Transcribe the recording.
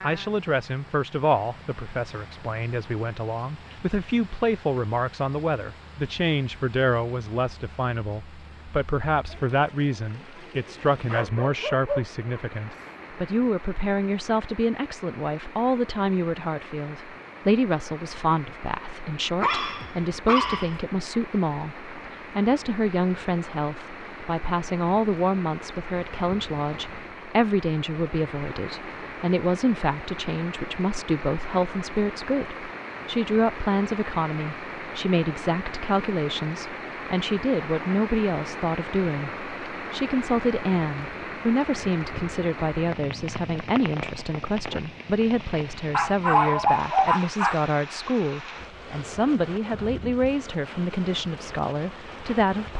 "I shall address him first of all," the professor explained as we went along, with a few playful remarks on the weather. The change for Darrow was less definable, but perhaps for that reason it struck him as more sharply significant. "But you were preparing yourself to be an excellent wife all the time you were at Hartfield." Lady Russell was fond of Bath, in short, and disposed to think it must suit them all. And as to her young friend's health, by passing all the warm months with her at Kellynch Lodge, every danger would be avoided, and it was in fact a change which must do both health and spirits good. She drew up plans of economy, she made exact calculations, and she did what nobody else thought of doing. She consulted Anne, who never seemed considered by the others as having any interest in the question, but he had placed her several years back at Mrs. Goddard's school, and somebody had lately raised her from the condition of scholar to that of